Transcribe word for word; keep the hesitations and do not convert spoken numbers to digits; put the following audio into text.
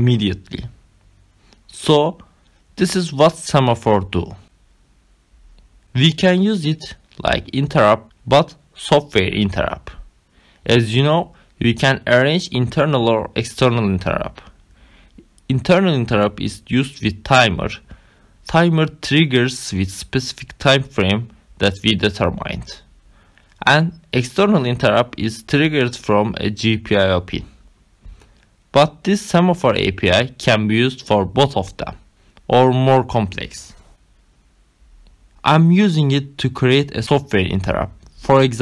immediately. So this is what semaphore do. We can use it like interrupt, but software interrupt. As you know, we can arrange internal or external interrupt. Internal interrupt is used with timer. Timer triggers with specific time frame that we determined. And external interrupt is triggered from a G P I O pin. But this semaphore A P I can be used for both of them, or more complex. I'm using it to create a software interrupt. For example,